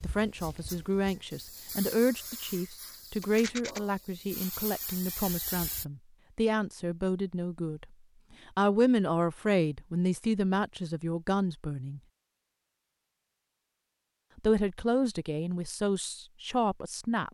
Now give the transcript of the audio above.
The French officers grew anxious and urged the chiefs to greater alacrity in collecting the promised ransom. The answer boded no good. "Our women are afraid when they see the matches of your guns burning." Though it had closed again with so sharp a snap